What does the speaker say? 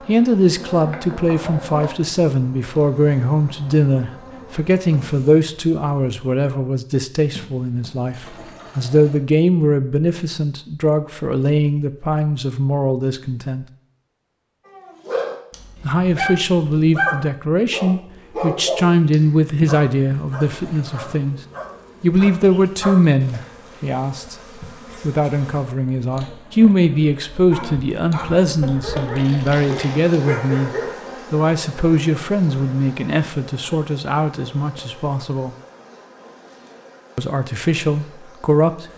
He entered this club to play from 5 to 7 before going home to dinner, forgetting for those 2 hours whatever was distasteful in his life, as though the game were a beneficent drug for allaying the pangs of moral discontent. The high official believed the declaration, which chimed in with his idea of the fitness of things. "You believe there were 2 men?" he asked, without uncovering his eye. "You may be exposed to the unpleasantness of being buried together with me, though I suppose your friends would make an effort to sort us out as much as possible." It was artificial, corrupt,